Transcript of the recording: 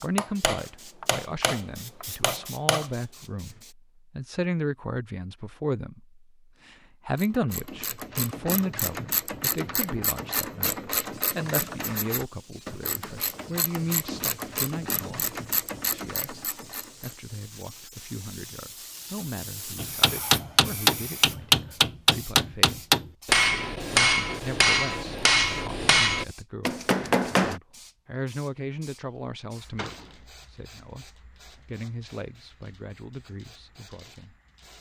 Barney complied by ushering them into a small back room and setting the required viands before them, having done which, he informed the travelers that they could be lodged that night, and left the amiable couple to their refreshment. "Where do you mean to stop for the night, Ella?" she asked, after they had walked a few hundred yards. "No matter who got it, or who did it, my dear," replied Fagin. Nevertheless, he at the girl. "There's no occasion to trouble ourselves to move," said Noah, getting his legs by gradual degrees abroad again.